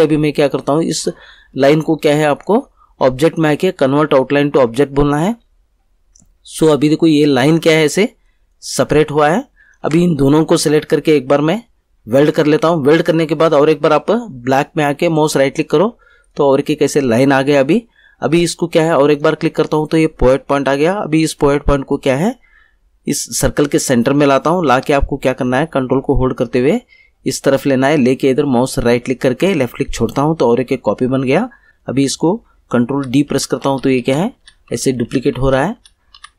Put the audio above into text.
अभी मैं क्या करता हूँ, इस लाइन को क्या है आपको ऑब्जेक्ट में आके कन्वर्ट आउटलाइन टू ऑब्जेक्ट बोलना है। सो अभी देखो ये लाइन क्या है, ऐसे सेपरेट हुआ है। अभी इन दोनों को सिलेक्ट करके एक बार मैं वेल्ड कर लेता हूँ। वेल्ड करने के बाद और एक बार आप ब्लैक में आके माउस राइट क्लिक करो तो और की कैसे लाइन आ गया। अभी इसको क्या है और एक बार क्लिक करता हूँ तो ये पॉइंट पॉइंट आ गया। अभी इस पॉइंट पॉइंट को क्या है इस सर्कल के सेंटर में लाता हूँ। लाके आपको क्या करना है, कंट्रोल को होल्ड करते हुए इस तरफ लेना है, लेके इधर माउस राइट क्लिक करके लेफ्ट क्लिक छोड़ता हूँ तो और एक कॉपी बन गया। अभी इसको कंट्रोल डी प्रेस करता हूँ तो ये क्या है ऐसे डुप्लीकेट हो रहा है।